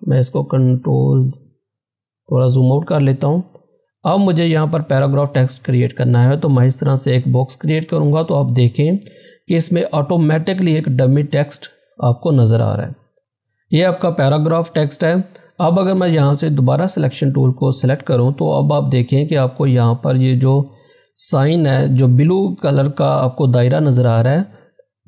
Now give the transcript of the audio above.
मैं इसको कंट्रोल थोड़ा जूम आउट कर लेता हूँ। अब मुझे यहाँ पर पैराग्राफ टेक्स्ट क्रिएट करना है, तो मैं इस तरह से एक बॉक्स क्रिएट करूँगा। तो आप देखें कि इसमें ऑटोमेटिकली एक डमी टेक्स्ट आपको नज़र आ रहा है। ये आपका पैराग्राफ टेक्स्ट है। अब अगर मैं यहाँ से दोबारा सिलेक्शन टूल को सिलेक्ट करूँ तो अब आप देखें कि आपको यहाँ पर ये जो साइन है, जो ब्लू कलर का आपको दायरा नज़र आ रहा है,